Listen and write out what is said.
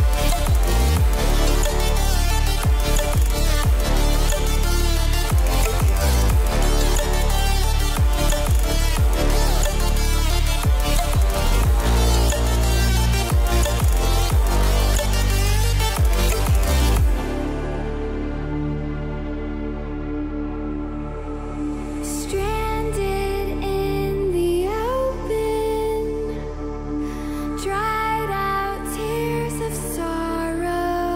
(no speech)